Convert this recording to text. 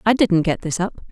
I didn't get this up.